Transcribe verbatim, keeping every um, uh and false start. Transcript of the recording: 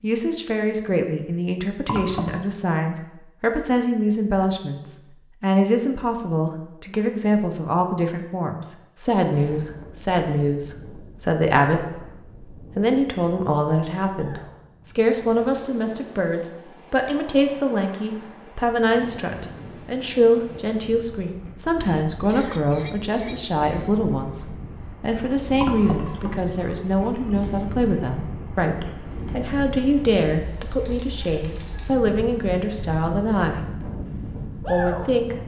Usage varies greatly in the interpretation of the signs representing these embellishments, and it is impossible to give examples of all the different forms. "Sad news, sad news," said the abbot, and then he told him all that had happened. Scarce one of us domestic birds but imitates the lanky pavonine strut and shrill genteel scream. Sometimes grown-up girls are just as shy as little ones, and for the same reasons, because there is no one who knows how to play with them. Right. And how do you dare to put me to shame by living in grander style than I? One would think